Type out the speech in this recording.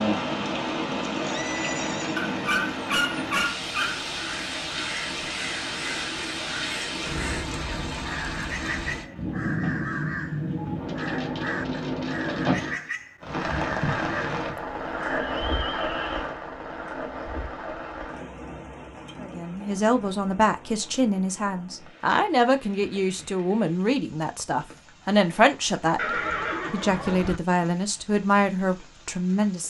His elbows on the back, his chin in his hands. I never can get used to a woman reading that stuff. And in French at that, ejaculated the violinist, who admired her tremendous